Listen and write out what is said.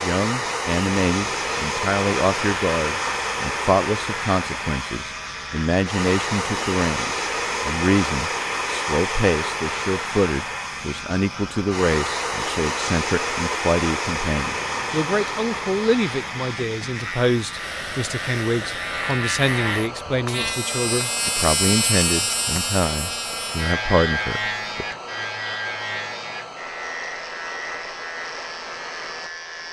young, animated, entirely off your guard, and thoughtless of consequences, imagination took the reins, and reason, slow-paced though sure-footed, was unequal to the race of so eccentric and flighty a companion. Your great-uncle Lillyvick, my dears, interposed Mr. Kenwigs, condescendingly explaining it to the children. He probably intended, in time, to have pardoned her.